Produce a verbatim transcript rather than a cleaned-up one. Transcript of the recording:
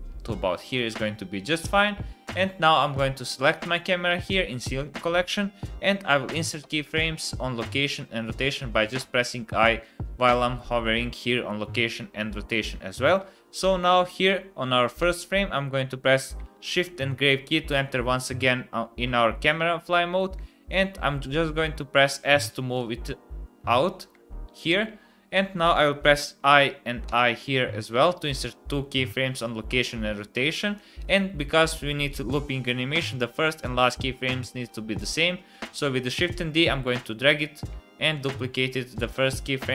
to about here is going to be just fine. And now I'm going to select my camera here in scene collection, and I will insert keyframes on location and rotation by just pressing I while I'm hovering here on location and rotation as well. So now here on our first frame, I'm going to press Shift and Grave key to enter once again in our camera fly mode, and I'm just going to press S to move it out here. And now I will press I and I here as well to insert two keyframes on location and rotation. And because we need looping animation, the first and last keyframes need to be the same. So with the Shift and D, I'm going to drag it and duplicate it to the first keyframe